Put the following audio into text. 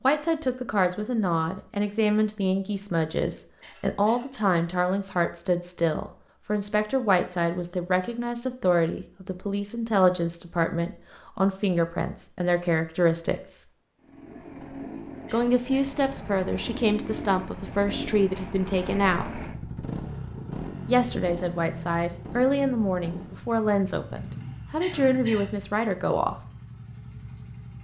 Whiteside took the cards with a nod, and examined the inky smudges, and all the time Tarling's heart stood still, for Inspector Whiteside was the recognized authority of the Police Intelligence Department on fingerprints and their characteristics. Going a few steps further, she came to the stump of the first tree that had been taken out. "Yesterday," said Whiteside, "early in the morning, before a lens opened. How did your interview with Miss Rider go off?"